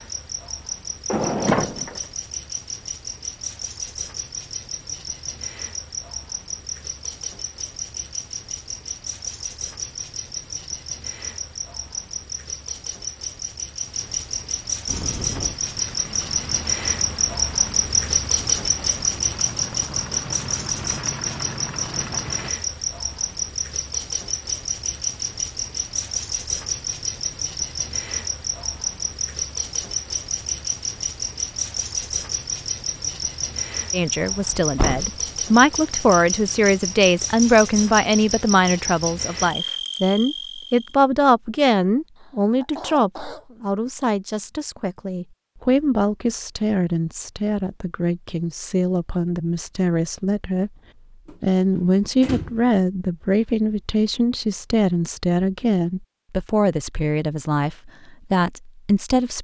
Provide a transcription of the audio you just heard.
Danger was still in bed. Mike looked forward to a series of days unbroken by any but the minor troubles of life. Then it bobbed up again, only to drop out of sight just as quickly. Queen Balkis stared and stared at the Great King's seal upon the mysterious letter, and when she had read the brief invitation, she stared and stared again. Before this period of his life, that, instead of